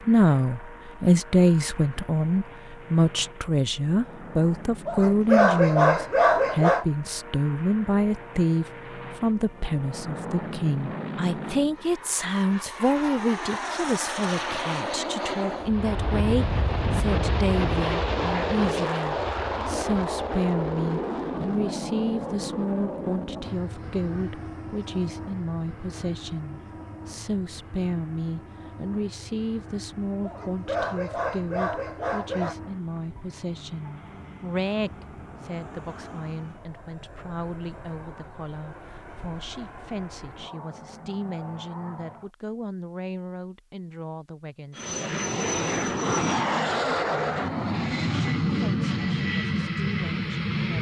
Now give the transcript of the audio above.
Now, as days went on, much treasure, both of gold and jewels, had been stolen by a thief from the palace of the king. I think it sounds very ridiculous for a cat to talk in that way, said Davy uneasily. So spare me and receive the small quantity of gold which is in my possession. So spare me and receive the small quantity of gold which is in my possession. Rag, said the box lion, and went proudly over the collar, for she fancied she was a steam engine that would go on the railroad and draw the wagons.